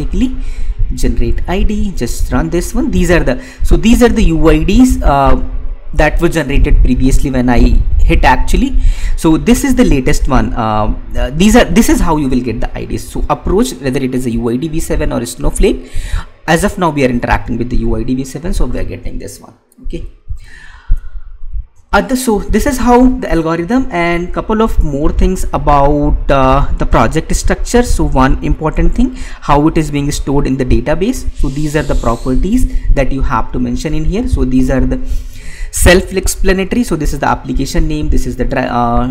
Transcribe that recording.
generate ID. Just run this one. These are the UIDs that were generated previously when I hit actually. So this is the latest one. This is how you will get the IDs. So approach, whether it is a UID v7 or a Snowflake, as of now we are interacting with the UID v7, so we are getting this one. Okay. So this is how the algorithm, and couple of more things about the project structure. So one important thing, how it is being stored in the database. So these are the properties that you have to mention in here. So these are the self-explanatory. So this is the application name, this is the